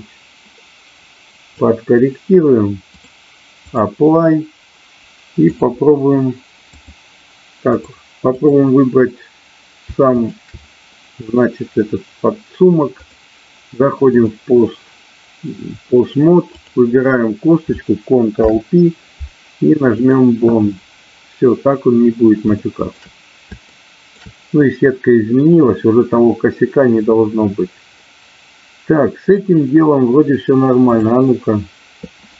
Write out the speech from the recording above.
подкорректируем, Apply и попробуем выбрать сам, значит, этот подсумок. Заходим в Pose Mode, выбираем косточку, Ctrl-P и нажмем Bond. Все, так он не будет матюкаться. Ну и сетка изменилась, уже того косяка не должно быть. Так, с этим делом вроде все нормально. А ну-ка,